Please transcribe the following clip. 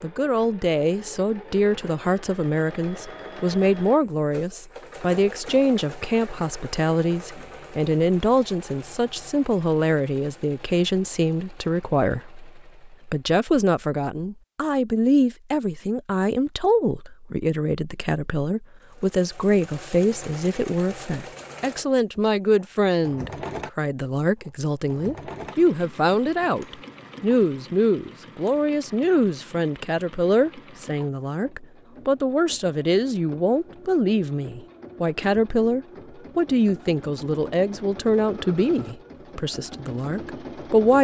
The good old day, so dear to the hearts of Americans, was made more glorious by the exchange of camp hospitalities and an indulgence in such simple hilarity as the occasion seemed to require. But Jeff was not forgotten. "I believe everything I am told," reiterated the Caterpillar, with as grave a face as if it were a fact. "Excellent, my good friend!" cried the Lark exultingly. "You have found it out." "News, news, glorious news, friend Caterpillar!" sang the Lark. "But the worst of it is you won't believe me." "Why, Caterpillar, what do you think those little eggs will turn out to be?" persisted the Lark. "But why